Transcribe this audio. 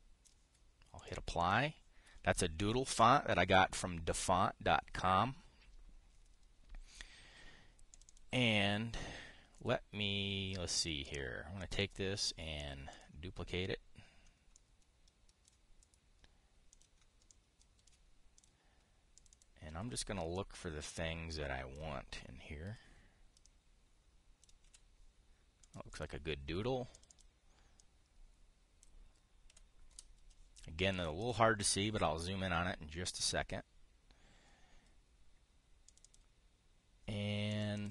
I'll hit apply. That's a doodle font that I got from dafont.com. And let's see here. I'm going to take this and duplicate it. And I'm just going to look for the things that I want in here. That looks like a good doodle. Again, a little hard to see, but I'll zoom in on it in just a second. And